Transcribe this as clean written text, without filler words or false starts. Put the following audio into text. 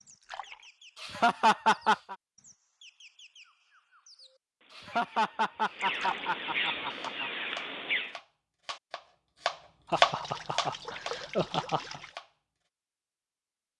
(no speech)